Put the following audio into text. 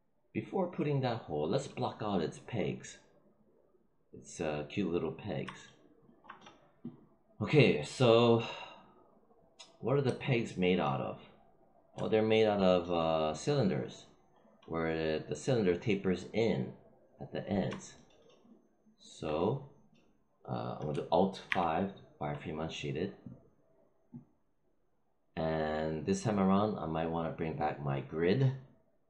Before putting that hole, let's block out its pegs. It's cute little pegs. Okay, so what are the pegs made out of? Well, they're made out of cylinders, where the cylinder tapers in at the ends. So I'm going to do Alt 5, wireframe unsheeted. And this time around, I might want to bring back my grid